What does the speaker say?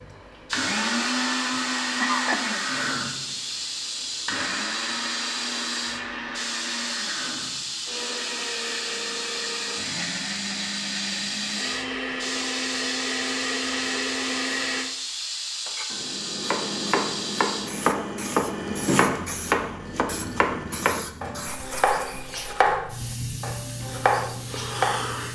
(no speech)